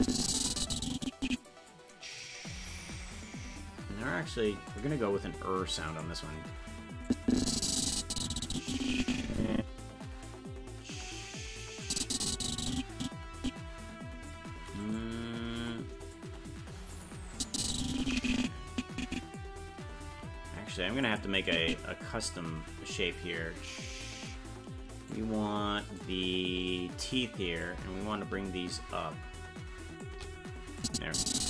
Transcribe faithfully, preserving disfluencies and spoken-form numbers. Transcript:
And they're actually, we're gonna go with an er sound on this one. Mm. Actually, I'm gonna have to make a, a custom shape here. We want the teeth here, and we want to bring these up. There.